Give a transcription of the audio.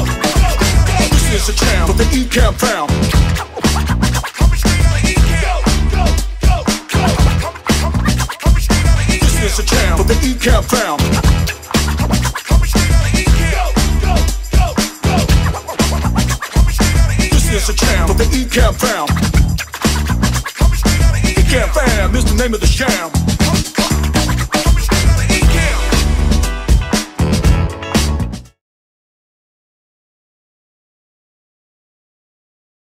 This is a jam for the E-Camp fam. This is a jam for the E-Camp fam. This is a jam for the E-Camp fam. E-Camp fam is the name of the jam.